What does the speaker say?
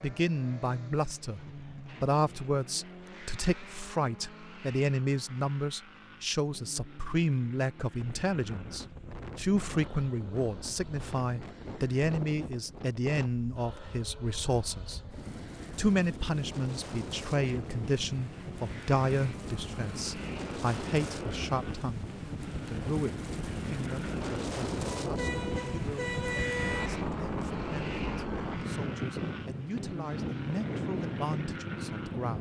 begin by bluster, but afterwards to take fright at the enemy's numbers shows a supreme lack of intelligence. Few frequent rewards signify that the enemy is at the end of his resources. Too many punishments betray a condition of dire distress. I hate the sharp tongue, the ruin, soldiers and utilize the natural advantages of the ground.